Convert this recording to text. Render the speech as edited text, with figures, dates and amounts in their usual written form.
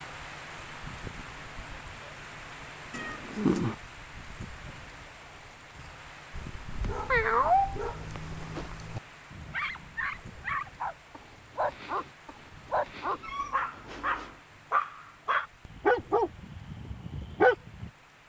(no speech)